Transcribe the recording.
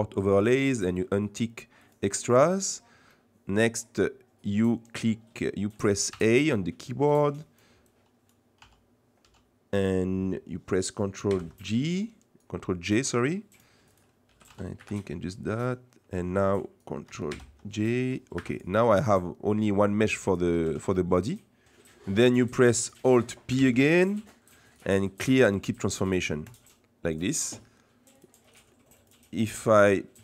overlays and you untick extras. Next, you press A on the keyboard and you press Ctrl J, sorry. I think, and just that, and now Ctrl J. Okay, now I have only one mesh for the body. Then you press Alt P again and clear and keep transformation like this. If I